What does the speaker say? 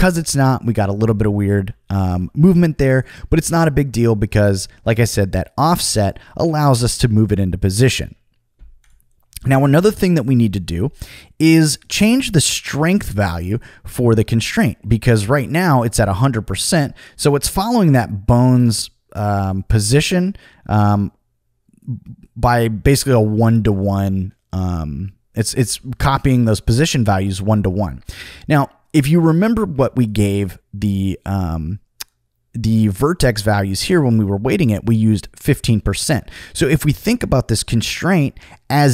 Because it's not, we got a little bit of weird movement there, but it's not a big deal because, like I said, that offset allows us to move it into position. Now, another thing that we need to do is change the strength value for the constraint, because right now it's at 100%. So it's following that bones position by basically a 1-to-1. It's copying those position values 1-to-1. Now, if you remember what we gave the vertex values here when we were weighting it, we used 15%. So if we think about this constraint as